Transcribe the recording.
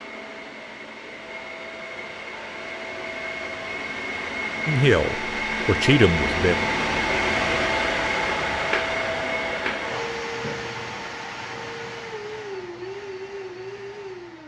Hill, where Cheatham was bitten.